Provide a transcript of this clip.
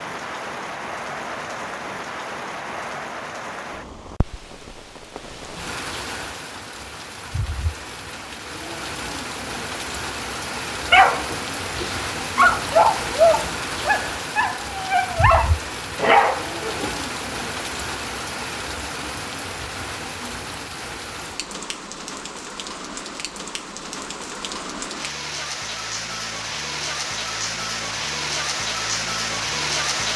(no speech)